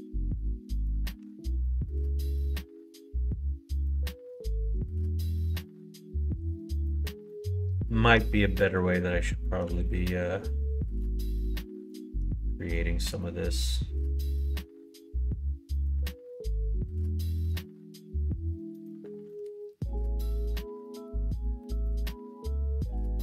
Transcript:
Might be a better way that I should probably be creating some of this.